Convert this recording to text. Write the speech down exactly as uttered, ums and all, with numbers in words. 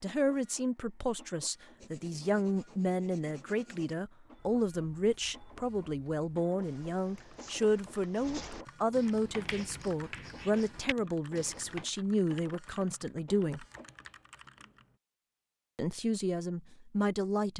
To her it seemed preposterous that these young men and their great leader, all of them rich, probably well-born and young, should, for no other motive than sport, run the terrible risks which she knew they were constantly doing. Enthusiasm, my delight